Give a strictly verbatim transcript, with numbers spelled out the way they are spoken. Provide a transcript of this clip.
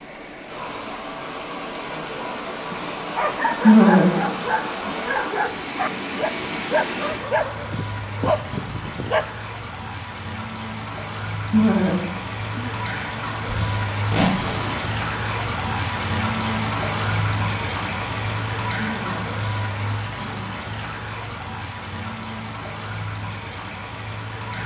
(no speech)